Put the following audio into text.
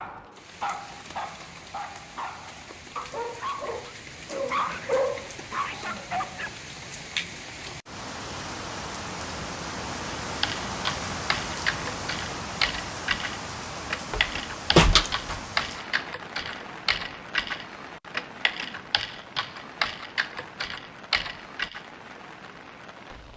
(no speech)